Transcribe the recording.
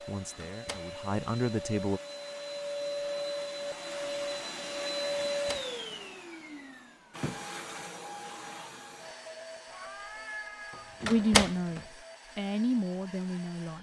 Once there, I would hide under the table. We do not know, any more than we know life.